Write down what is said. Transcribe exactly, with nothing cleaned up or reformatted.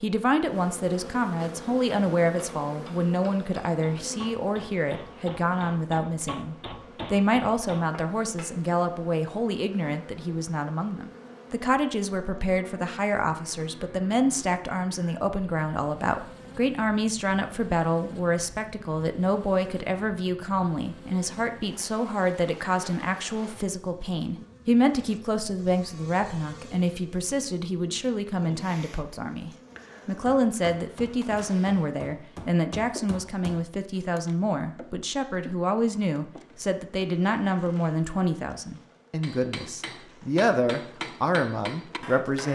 He divined at once that his comrades, wholly unaware of its fall, when no one could either see or hear it, had gone on without missing. They might also mount their horses and gallop away wholly ignorant that he was not among them. The cottages were prepared for the higher officers, but the men stacked arms in the open ground all about. Great armies drawn up for battle were a spectacle that no boy could ever view calmly, and his heart beat so hard that it caused him actual physical pain. He meant to keep close to the banks of the Rappahannock, and if he persisted, he would surely come in time to Pope's army. McClellan said that fifty thousand men were there, and that Jackson was coming with fifty thousand more, but Shepard, who always knew, said that they did not number more than twenty thousand. In goodness. The other, Ahriman, represented